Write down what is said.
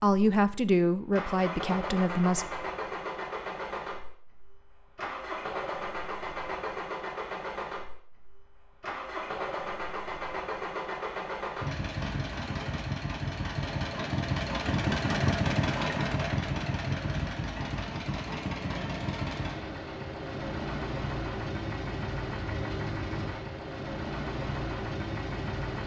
"All you have to do," replied the captain of the musket.